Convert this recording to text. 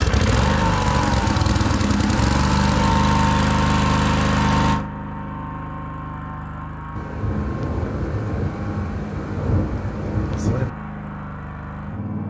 (no speech)